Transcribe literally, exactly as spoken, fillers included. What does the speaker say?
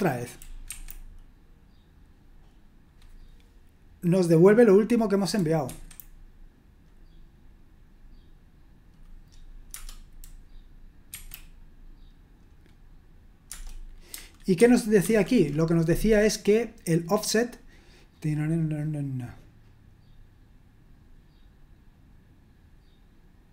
Otra vez. Nos devuelve lo último que hemos enviado. ¿Y qué nos decía aquí? Lo que nos decía es que el offset...